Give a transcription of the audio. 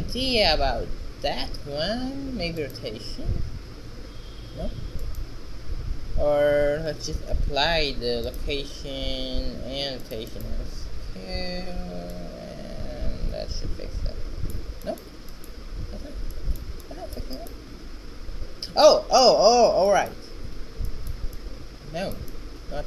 idea about that one. Maybe rotation? No? Or let's just apply the location and rotation as scale, and that should fix that. No? That's not fixing that? Oh, alright. No, not